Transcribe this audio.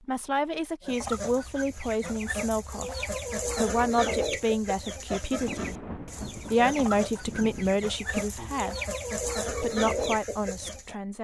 Maslova is accused of willfully poisoning Smelkov, her one object being that of cupidity, the only motive to commit murder she could have had, but not quite honest transaction.